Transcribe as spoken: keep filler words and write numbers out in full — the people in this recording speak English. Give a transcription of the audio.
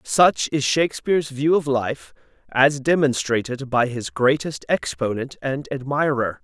Such is Shakespeare's view of life, as demonstrated by his greatest exponent and admirer.